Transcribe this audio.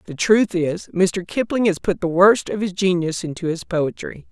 The truth is, Mr. Kipling has put the worst of his genius into his poetry.